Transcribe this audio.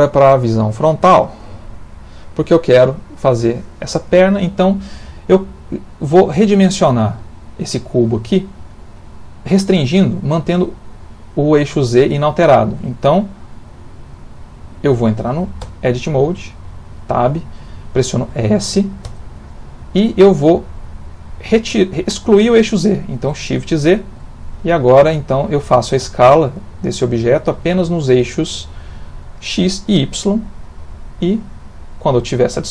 para a visão frontal, porque eu quero fazer essa perna, então eu vou redimensionar esse cubo aqui, restringindo, mantendo o eixo Z inalterado. Então eu vou entrar no Edit Mode, Tab, pressiono S e eu vou excluir o eixo Z. Então Shift Z, e agora então eu faço a escala desse objeto apenas nos eixos X e Y, e quando eu estiver satisfeito